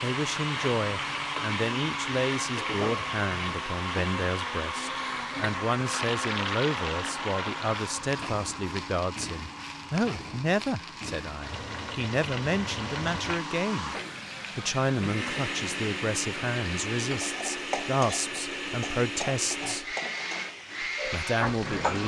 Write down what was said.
They wish him joy, and then each lays his broad hand upon Vendale's breast, and one says in a low voice while the other steadfastly regards him, "Oh, never," said I. "He never mentioned the matter again." The Chinaman clutches the aggressive hands, resists, gasps, and protests. Madame will be